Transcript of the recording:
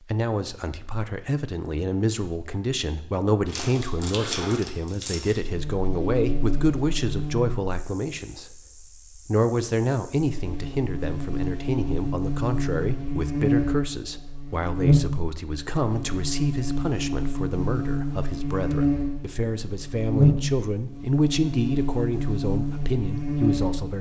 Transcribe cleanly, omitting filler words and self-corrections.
And now was Antipater evidently in a miserable condition, while nobody came to him nor saluted him as they did at his going away, with good wishes of joyful acclamations. Nor was there now anything to hinder them from entertaining him, on the contrary, with bitter curses, while they supposed he was come to receive his punishment for the murder of his brethren, the affairs of his family and children, in which indeed, according to his own opinion, he was also very